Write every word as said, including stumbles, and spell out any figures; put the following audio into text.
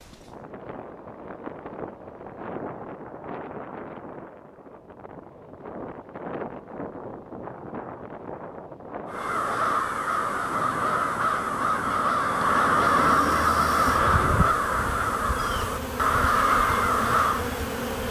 (no speech)